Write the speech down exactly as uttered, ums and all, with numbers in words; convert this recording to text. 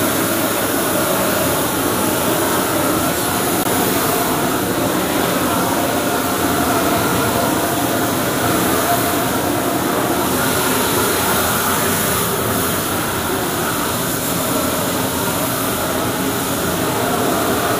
(no speech)